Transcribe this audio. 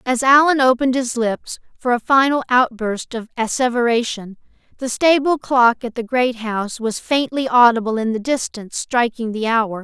As Alan opened his lips for a final outburst of asseveration, the stable clock at the great house was faintly audible in the distance, striking the hour.